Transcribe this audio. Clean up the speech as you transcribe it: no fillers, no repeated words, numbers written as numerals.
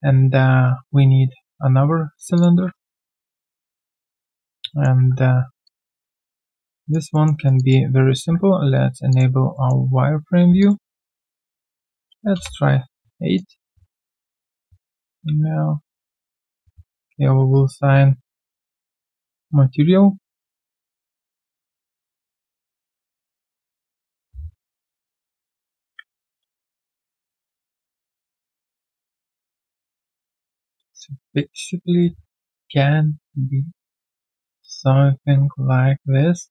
and we need another cylinder, and this one can be very simple. Let's enable our wireframe view. Let's try 8. Now here we will assign material, so basically can be something like this.